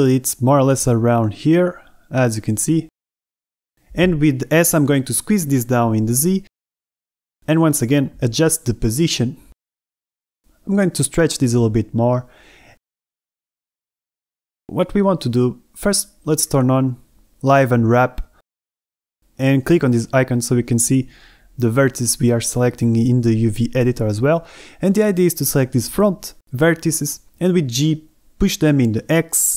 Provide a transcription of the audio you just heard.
It's more or less around here, as you can see. And with S I'm going to squeeze this down in the Z, and once again adjust the position. I'm going to stretch this a little bit more. What we want to do, first let's turn on Live Unwrap and click on this icon so we can see the vertices we are selecting in the UV editor as well. And the idea is to select these front vertices and with G push them in the X